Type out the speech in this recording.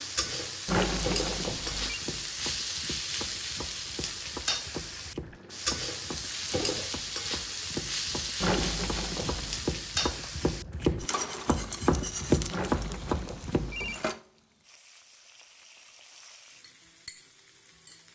(no speech)